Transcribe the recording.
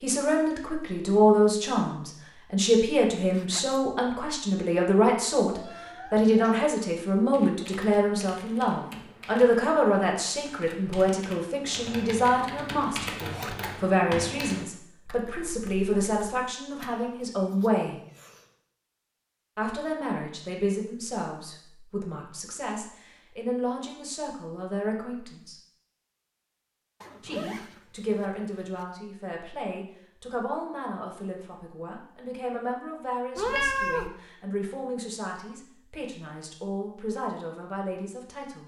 He surrendered quickly to all those charms, and she appeared to him so unquestionably of the right sort that he did not hesitate for a moment to declare himself in love. Under the cover of that sacred and poetical fiction, he desired her masterfully, for various reasons, but principally for the satisfaction of having his own way. After their marriage, they busied themselves, with marked success, in enlarging the circle of their acquaintance. She, to give her individuality fair play, took up all manner of philanthropic work and became a member of various rescuing and reforming societies, patronized or presided over by ladies of title.